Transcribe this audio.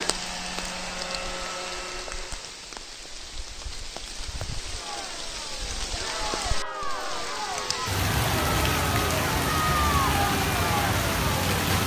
(no speech)